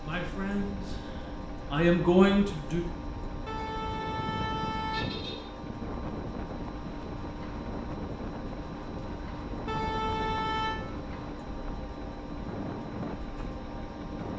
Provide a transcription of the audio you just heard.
My friends, I am going to do...